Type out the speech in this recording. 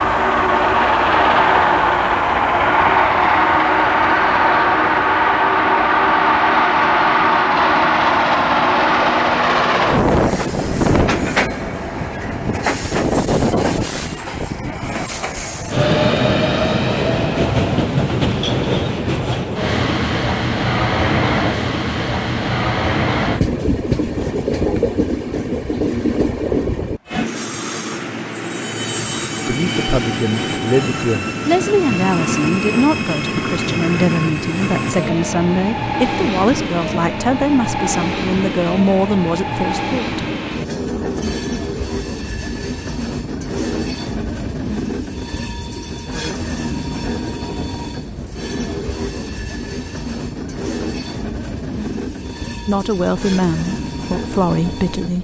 Leslie and Alison did not go to the Christian Endeavour meeting that second Sunday. If the Wallace girls liked her, there must be something in the girl more than was at first thought. Not a wealthy man, thought Florrie bitterly.